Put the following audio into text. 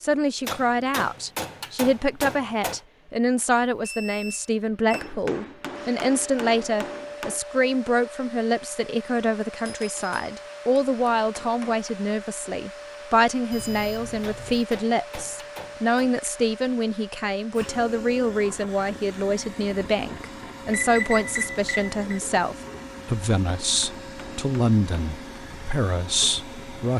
Suddenly she cried out. She had picked up a hat, and inside it was the name Stephen Blackpool. An instant later, a scream broke from her lips that echoed over the countryside. All the while Tom waited nervously, biting his nails and with fevered lips, knowing that Stephen, when he came, would tell the real reason why he had loitered near the bank, and so point suspicion to himself. To Venice, to London, Paris, Russia.